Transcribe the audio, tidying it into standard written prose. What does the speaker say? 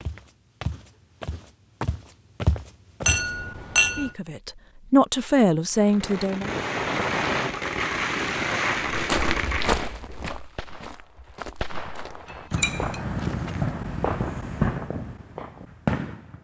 Speak of it, not to fail of saying to the donor,